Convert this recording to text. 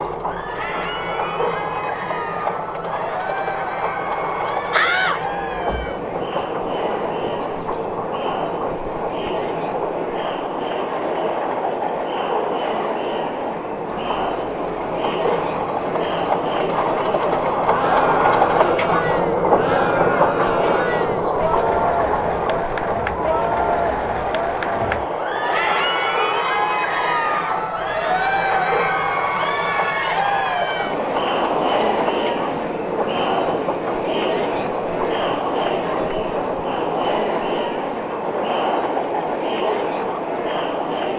(no speech)